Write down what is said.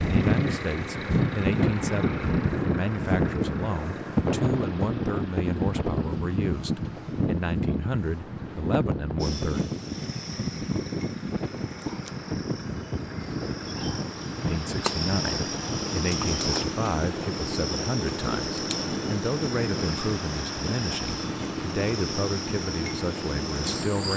In the United States, in 1870, for manufacturers alone, 2 1/3 million horsepower were used. In 1900, 11 1/3. 1869. In 1855, it was 700 tons. And though the rate of improvement is diminishing, today the productivity of such labor is still great.